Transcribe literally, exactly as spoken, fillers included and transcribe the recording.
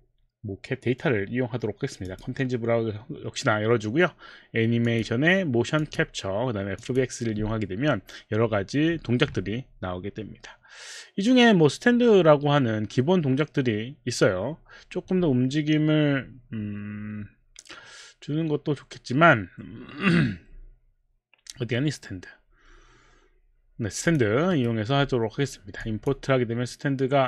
모캡 데이터를 이용하도록 하겠습니다. 컨텐츠 브라우저 역시나 열어주고요. 애니메이션의 모션 캡처, 그 다음에 에프비엑스를 이용하게 되면 여러가지 동작들이 나오게 됩니다. 이 중에 뭐 스탠드라고 하는 기본 동작들이 있어요. 조금 더 움직임을 음, 주는 것도 좋겠지만 어디 가니 스탠드. 네, 스탠드 이용해서 하도록 하겠습니다. 임포트를 하게 되면 스탠드가